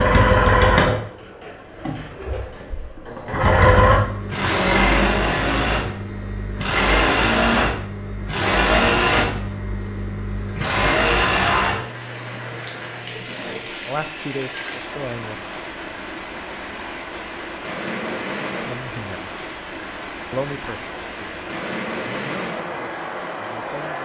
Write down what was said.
The last 2 days are so angry. Lonely person.